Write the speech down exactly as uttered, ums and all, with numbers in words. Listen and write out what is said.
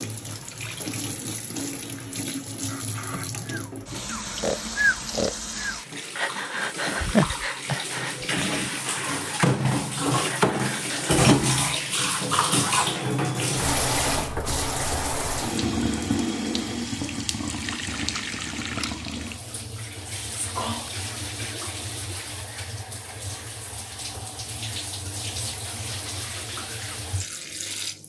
(no speech)